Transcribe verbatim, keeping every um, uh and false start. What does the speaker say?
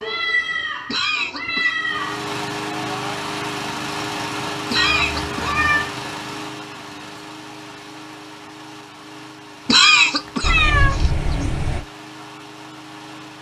(no speech)